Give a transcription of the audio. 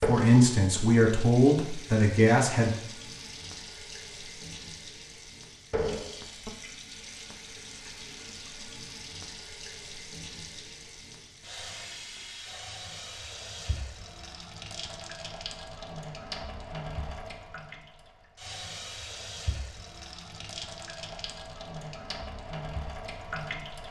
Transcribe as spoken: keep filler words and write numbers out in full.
For instance, we are told that a gas had